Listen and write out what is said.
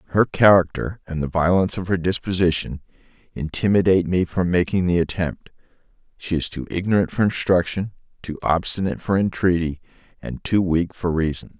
Her character and the violence of her disposition intimidate me from making the attempt. She is too ignorant for instruction, too obstinate for entreaty, and too weak for reason.